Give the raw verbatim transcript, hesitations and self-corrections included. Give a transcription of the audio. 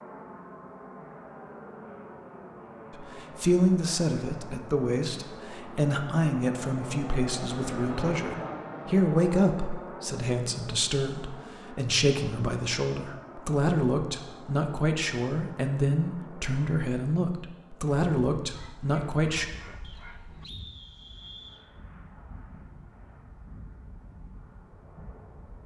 feeling the set of it at the waist, and eyeing it from a few paces with real pleasure. "Here, wake up," said Hansen, disturbed, and shaking her by the shoulder. The latter looked, not quite sure, and then turned her head and looked. The latter looked, not quite sure.